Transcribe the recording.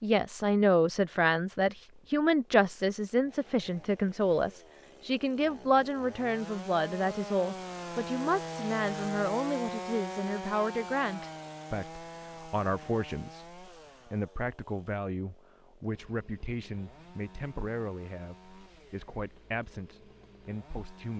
"Yes, I know," said Franz, "that human justice is insufficient to console us. She can give blood in return for blood, that is all. But you must demand from her only what it is in her power to grant. Effect on our fortunes, and the practical value which reputation may temporarily have is quite absent in posthuman